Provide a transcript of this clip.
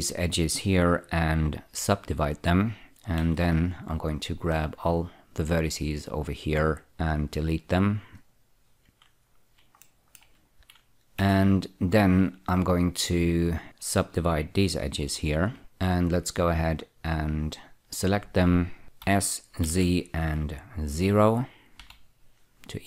these edges here and subdivide them, and then I'm going to grab all the vertices over here and delete them. And then I'm going to subdivide these edges here, and let's go ahead and select them S, Z and 0 to